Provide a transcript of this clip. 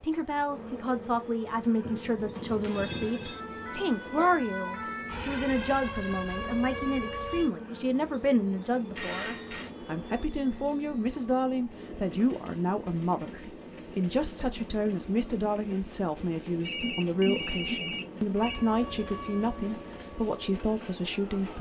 "Tinker Bell," he called softly, after making sure that the children were asleep. "Tink, where are you?" She was in a jug for the moment, and liking it extremely. She had never been in a jug before. "I'm happy to inform you, Mrs. Darling, that you are now a mother," in just such a tone as Mr. Darling himself may have used on the real occasion. In the black night she could see nothing but what she thought was a shooting star.